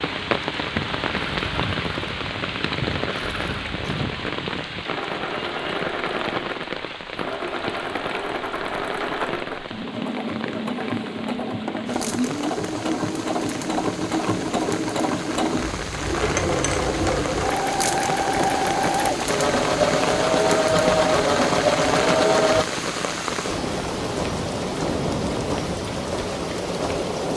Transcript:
(no speech)